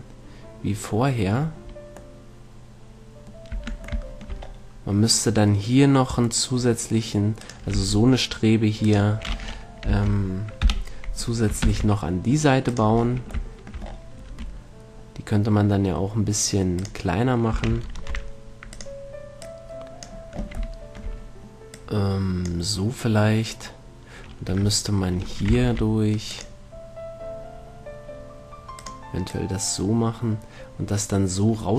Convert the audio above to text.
wie vorher. Man müsste dann hier noch einen zusätzlichen, also so eine Strebe hier zusätzlich noch an die Seite bauen. Die könnte man dann ja auch ein bisschen kleiner machen. So vielleicht. Und dann müsste man hier durch eventuell das so machen und das dann so raus.